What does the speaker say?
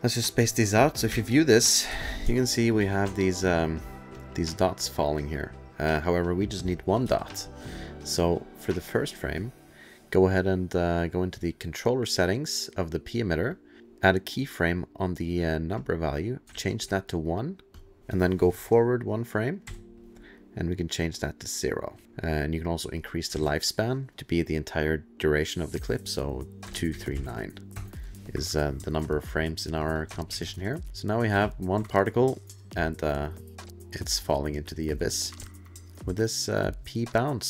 Let's just space these out. So if you view this, you can see we have these dots falling here. However, we just need one dot. So for the first frame, go ahead and go into the controller settings of the P emitter, add a keyframe on the number value, change that to 1, and then go forward 1 frame, and we can change that to 0. And you can also increase the lifespan to be the entire duration of the clip, so 239 is the number of frames in our composition here. So now we have one particle, and it's falling into the abyss. With this P bounce,